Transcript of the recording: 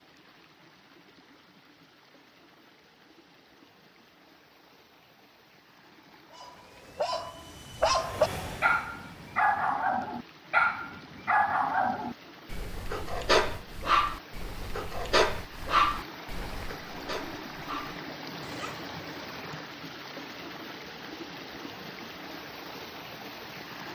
(no speech)